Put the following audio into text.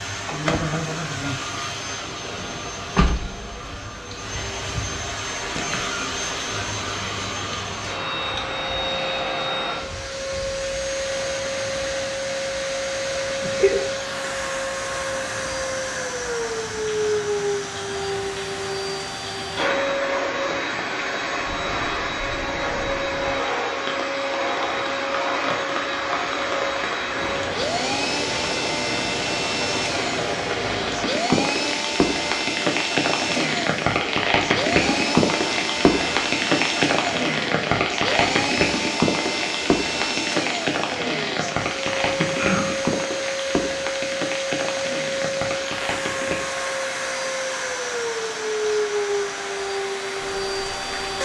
(no speech)